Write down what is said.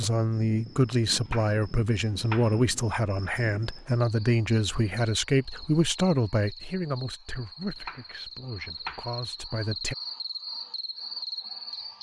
on the goodly supply of provisions and water we still had on hand, and other dangers we had escaped, we were startled by hearing a most terrific explosion caused by the